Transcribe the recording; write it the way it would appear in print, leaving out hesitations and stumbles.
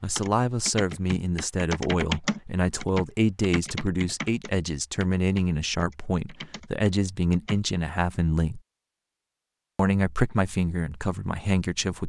My saliva served me in the stead of oil, and I toiled 8 days to produce 8 edges terminating in a sharp point, the edges being 1.5 inches in length. In the morning I pricked my finger and covered my handkerchief with